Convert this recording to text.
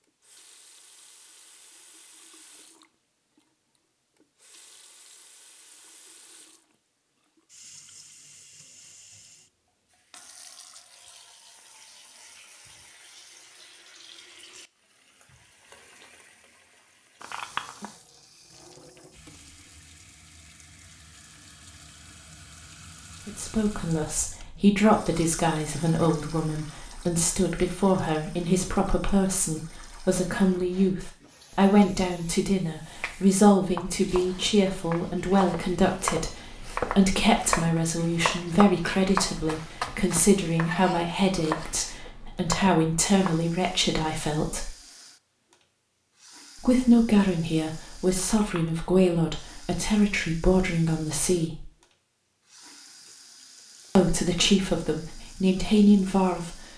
Spoken thus, he dropped the disguise of an old woman and stood before her in his proper person as a comely youth. I went down to dinner, resolving to be cheerful and well conducted, and kept my resolution very creditably, considering how my head ached and how internally wretched I felt. Gwythno Garanhir was sovereign of Gwaelod, a territory bordering on the sea. To the chief of them, named Hainin Varf,